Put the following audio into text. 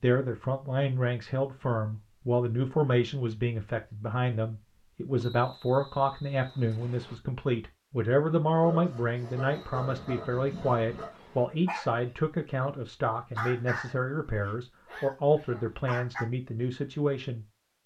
There their front line ranks held firm while the new formation was being effected behind them. It was about 4 o'clock in the afternoon when this was complete. Whatever the morrow might bring, the night promised to be fairly quiet, while each side took account of stock and made necessary repairs, or altered their plans to meet the new situation.